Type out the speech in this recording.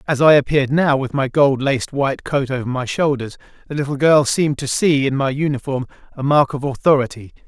As I appeared now with my gold-laced white coat over my shoulders, the little girl seemed to see in my uniform a mark of authority,